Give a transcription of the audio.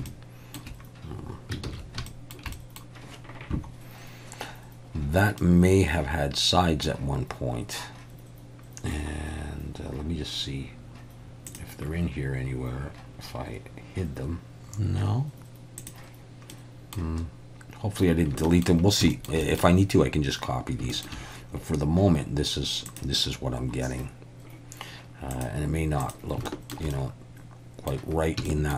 That may have had sides at one point. And let me just see if they're in here anywhere. If I hid them. No. Hopefully I didn't delete them. We'll see. If I need to, I can just copy these. But for the moment, this is what I'm getting. And it may not look, you know, quite right in that